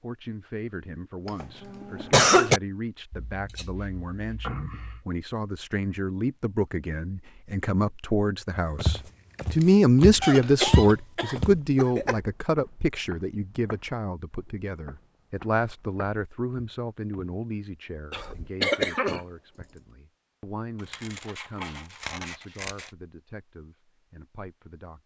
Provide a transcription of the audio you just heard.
Fortune favoured him for once, for scarcely had he reached the back of the Langmore mansion when he saw the stranger leap the brook again and come up towards the house. To me, a mystery of this sort is a good deal like a cut-up picture that you give a child to put together. At last the latter threw himself into an old easy-chair and gazed at his caller expectantly. The wine was soon forthcoming, and then a cigar for the detective and a pipe for the doctor.